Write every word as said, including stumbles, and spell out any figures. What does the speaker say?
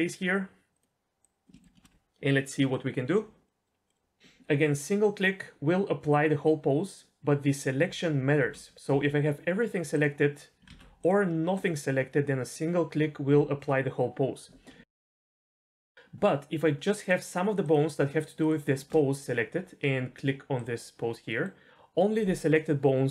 here. And let's see what we can do. Again, single click will apply the whole pose, but the selection matters. So if I have everything selected or nothing selected, then a single click will apply the whole pose. But if I just have some of the bones that have to do with this pose selected and click on this pose here, only the selected bones